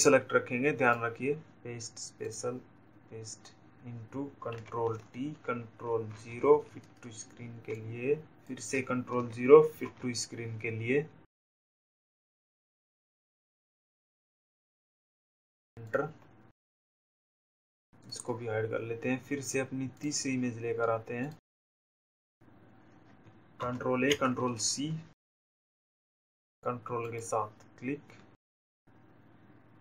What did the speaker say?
Select रखेंगे, ध्यान रखिए, paste special paste into control T control 0 fit to screen के लिए, फिर से कंट्रोल 0 फिट टू स्क्रीन के लिए, एंटर। इसको भी हाइड कर लेते हैं। फिर से अपनी तीसरी इमेज लेकर आते हैं, control A control C control के साथ क्लिक,